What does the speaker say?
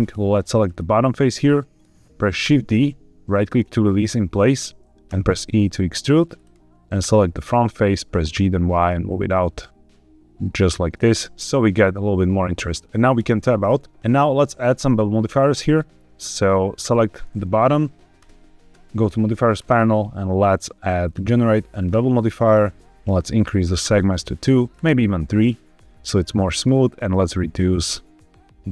Let's select the bottom face here, press Shift D, right click to release in place, and press E to extrude, and select the front face, press G then Y and move it out just like this, so we get a little bit more interest. And now we can tab out, and now let's add some build modifiers here. So select the bottom, go to modifiers panel, and let's add generate and bevel modifier. Let's increase the seg mass to 2, maybe even 3, so it's more smooth, and let's reduce